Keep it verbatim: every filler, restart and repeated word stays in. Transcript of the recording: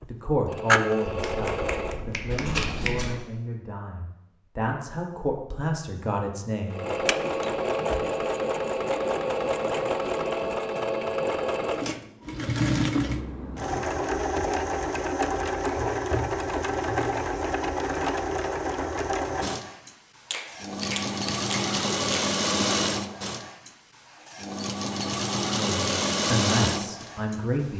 The court all wore the stuff. The flame was roaring and you're dying. That's how court plaster got its name. Unless I'm gravy.